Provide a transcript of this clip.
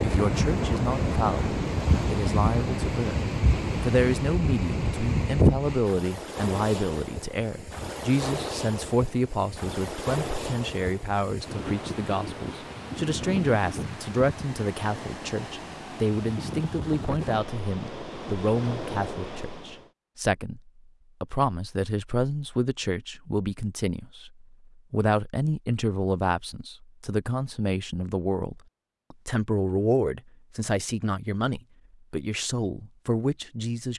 Your church is not infallible. It is liable to burn. For there is no medium between infallibility and liability to error. Jesus sends forth the apostles with plenipotentiary powers to preach the Gospels. Should a stranger ask them to direct him to the Catholic Church, they would instinctively point out to him the Roman Catholic Church. Second, a promise that his presence with the Church will be continuous, without any interval of absence, to the consummation of the world. Temporal reward, since I seek not your money, but your soul, for which Jesus